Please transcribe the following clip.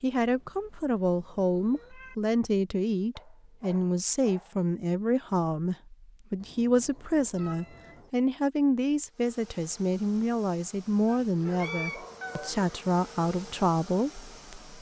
He had a comfortable home, plenty to eat, and was safe from every harm. But he was a prisoner, and having these visitors made him realize it more than ever. Etc. out of trouble.